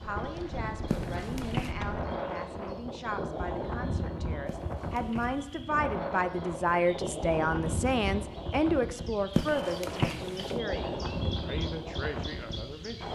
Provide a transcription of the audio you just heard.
Holly and Jasper, running in and out of the fascinating shops by the concert terrace, had minds divided by the desire to stay on the sands and to explore further the tempting material.